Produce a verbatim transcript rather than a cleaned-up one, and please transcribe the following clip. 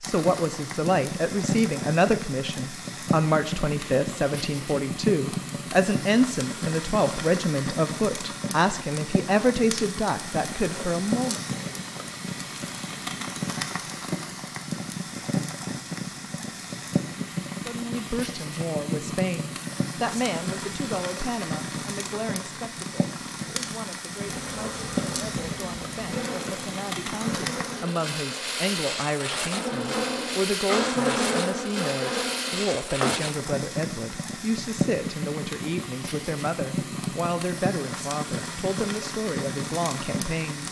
So what was his delight at receiving another commission on March twenty-fifth, seventeen forty-two, as an ensign in the twelfth Regiment of Foot. Ask him if he ever tasted duck that could for a moment. Suddenly burst in war with Spain. That man with the two-dollar Panama and the glaring spectacles is one of the greatest mountains ever on the bench of Wakanadi County. Among his Anglo-Irish kinsmen were the goldsmiths and the Seymours. Wolfe and his younger brother Edward used to sit in the winter evenings with their mother, while their veteran father told them the story of his long campaigns.